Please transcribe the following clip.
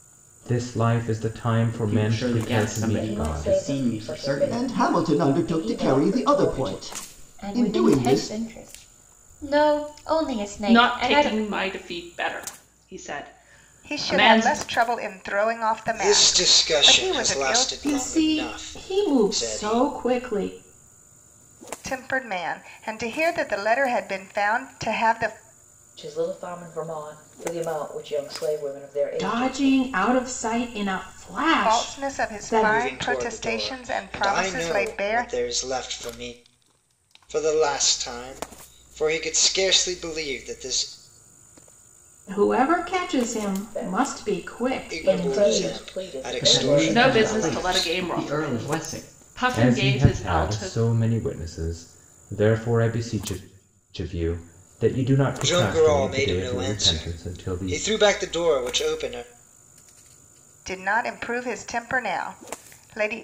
This life is the time for men to prepare to meet God. And Hamilton undertook to carry the other point. In doing this... No, only a snake. Not taking my defeat better, he said. He should have less trouble in throwing off the mask. This discussion has lasted long enough. He moved so quickly. Tempered man, and to hear that the letter had been found to have the... To his little farm in Vermont, for the amount which young slave women of their age... Dodging out of sight in a flash. Falseness of his fine protestations and promises laid bare. There is left for me, for the last time, for he could scarcely believe that this... Whoever catches him must be quick indeed. No business to let a game roll. The Earl of Wessex. Puffin gave his out to so many witnesses, therefore I beseech of you that you do not procrastinate the day of your repentance until the... He threw back the door, which opened. Did not improve his temper now. Lady